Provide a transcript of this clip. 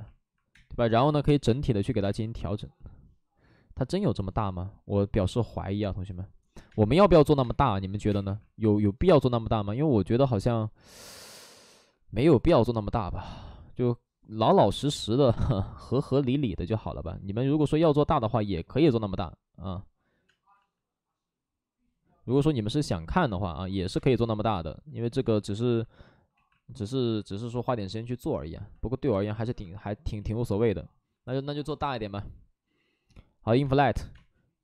对吧？然后呢，可以整体的去给它进行调整。它真有这么大吗？我表示怀疑啊，同学们。我们要不要做那么大？你们觉得呢？有必要做那么大吗？因为我觉得好像没有必要做那么大吧，就老老实实的、合合理理的就好了吧。你们如果说要做大的话，也可以做那么大啊。如果说你们是想看的话啊，也是可以做那么大的，因为这个只是说花点时间去做而已啊。不过对我而言还是挺无所谓的，那就做大一点吧。好 ，inflat